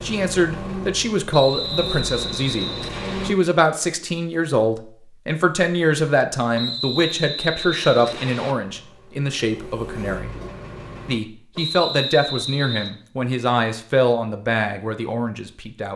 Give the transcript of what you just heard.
She answered that she was called the Princess Zizi. She was about 16 years old, and for 10 years of that time, the witch had kept her shut up in an orange, in the shape of a canary. He felt that death was near him when his eyes fell on the bag where the oranges peeped out.